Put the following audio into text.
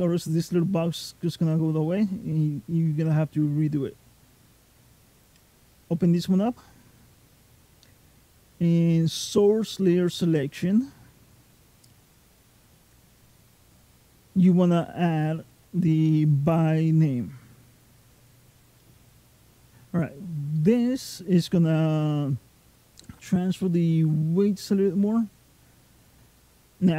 Notice this little box just gonna go away, and you're gonna have to redo it. Open this one up, and source layer selection. You wanna add the by name. All right, this is gonna transfer the weights a little bit more.